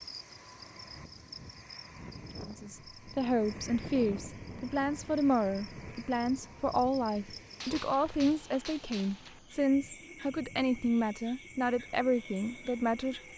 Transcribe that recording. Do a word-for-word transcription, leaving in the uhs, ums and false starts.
Their hopes and fears, their plans for the morrow, their plans for all life. He took all things as they came, since how could anything matter now that everything that mattered